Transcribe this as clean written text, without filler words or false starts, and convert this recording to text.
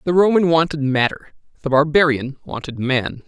The Roman wanted matter. The barbarian wanted man.